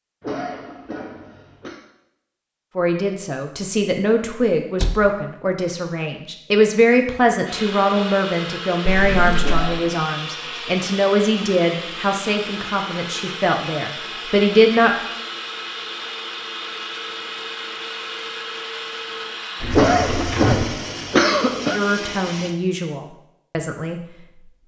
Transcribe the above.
For he did so to see that no twig was broken or disarranged. It was very pleasant to Ronald Mervyn to feel Mary Armstrong in his arms, and to know as he did how safe and confident she felt there. But he did not her tone than usual. Presently